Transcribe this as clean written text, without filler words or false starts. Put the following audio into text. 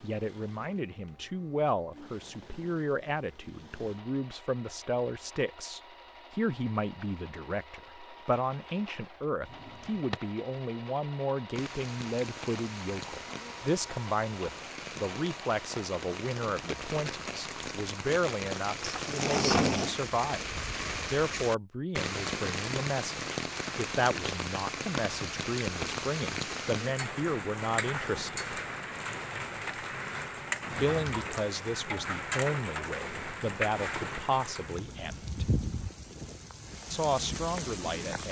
yet it reminded him too well of her superior attitude toward rubes from the stellar Styx. Here he might be the director, but on ancient Earth, he would be only one more gaping, lead-footed yokel. This, combined with the reflexes of a winner of the 20s, was barely enough to enable him to survive. Therefore, Brienne was bringing the message. If that was not the message Brienne was bringing, the men here were not interested. Killing because this was the only way the battle could possibly end. Saw a stronger light ahead.